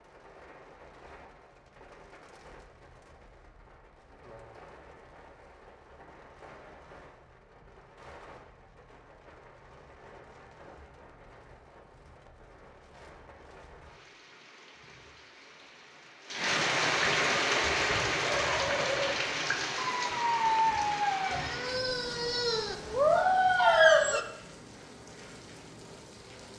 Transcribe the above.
(no speech)